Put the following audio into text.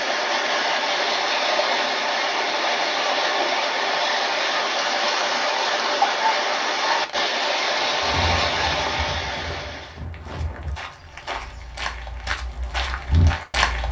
(no speech)